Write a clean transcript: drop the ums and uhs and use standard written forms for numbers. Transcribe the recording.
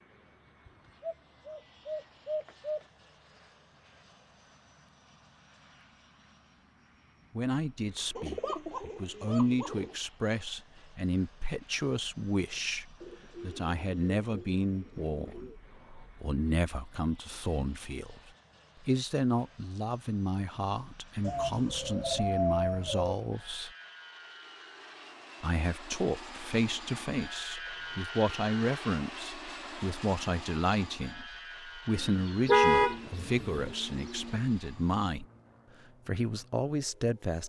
When I did speak, it was only to express an impetuous wish that I had never been born, or never come to Thornfield. Is there not love in my heart and constancy in my resolves? I have talked face to face with what I reverence, with what I delight in, with an original, vigorous and expanded mind. For he was always steadfast